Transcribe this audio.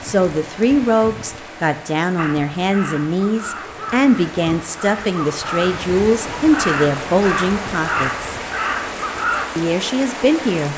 So the 3 rogues got down on their hands and knees and began stuffing the stray jewels into their bulging pockets. "The airship has been here